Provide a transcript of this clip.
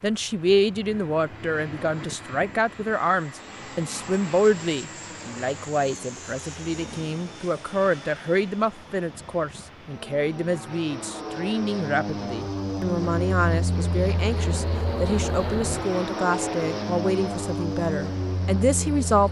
Then she waded in the water and began to strike out with her arms and swim boldly. Likewise, and presently they came to a current that hurried them off in its course and carried them as weeds, streaming rapidly. And Romanianus was very anxious that he should open a school into Glasgow while waiting for something better. And this he resolved